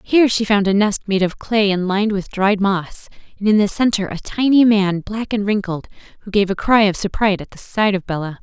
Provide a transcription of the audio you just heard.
Here she found a nest made of clay and lined with dried moss, and in the center a tiny man, black and wrinkled, who gave a cry of surprise at the sight of Bella.